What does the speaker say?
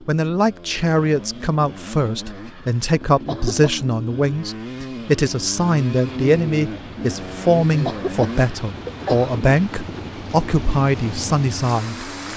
When the light chariots come out first and take up position on the wings, it is a sign that the enemy is forming for battle, or a bank occupied the sunny side.